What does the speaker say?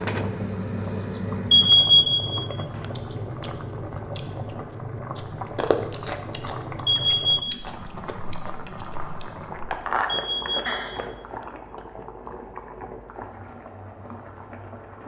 (no speech)